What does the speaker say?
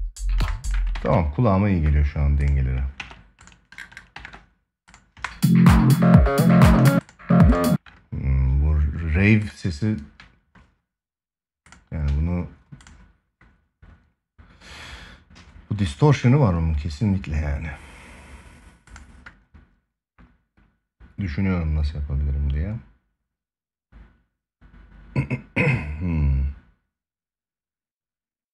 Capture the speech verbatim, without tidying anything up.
Tamam, kulağıma iyi geliyor şu an dengeleri. Hmm, bu rave sesi, yani bunu, bu distortion'u var mı? Kesinlikle yani. Düşünüyorum nasıl yapabilirim diye. hmm.